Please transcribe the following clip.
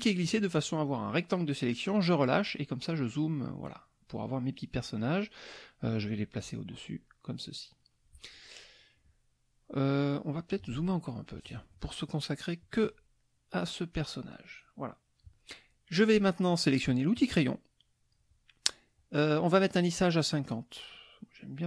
qui est glissé de façon à avoir un rectangle de sélection, je relâche, et comme ça je zoome, voilà, pour avoir mes petits personnages. Je vais les placer au-dessus, comme ceci. On va peut-être zoomer encore un peu, tiens, pour se consacrer que à ce personnage. Voilà. Je vais maintenant sélectionner l'outil crayon. On va mettre un lissage à 50. J'aime bien